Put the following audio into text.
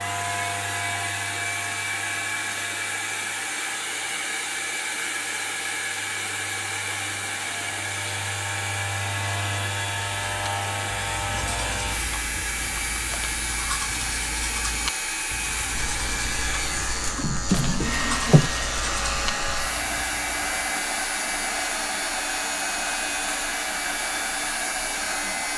(no speech)